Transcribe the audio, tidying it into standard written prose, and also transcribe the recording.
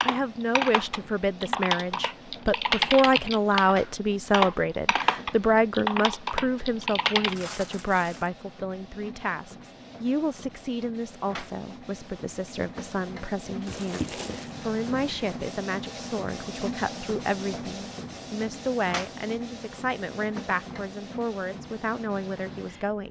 I have no wish to forbid this marriage, but before I can allow it to be celebrated, the bridegroom must prove himself worthy of such a bride by fulfilling 3 tasks. You will succeed in this also, whispered the sister of the sun, pressing his hand, for in my ship is a magic sword which will cut through everything. He missed the way, and in his excitement ran backwards and forwards without knowing whither he was going.